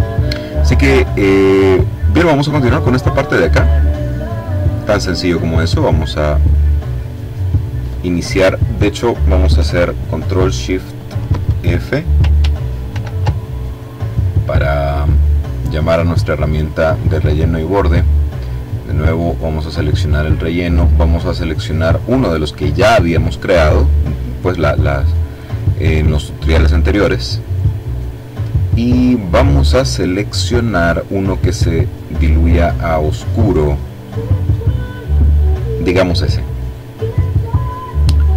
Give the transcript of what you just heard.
Así que bien, vamos a continuar con esta parte de acá. Tan sencillo como eso. Vamos a iniciar. De hecho, vamos a hacer Control Shift F para llamar a nuestra herramienta de relleno y borde. De nuevo vamos a seleccionar el relleno, vamos a seleccionar uno de los que ya habíamos creado pues en los tutoriales anteriores, y vamos a seleccionar uno que se diluya a oscuro, digamos ese.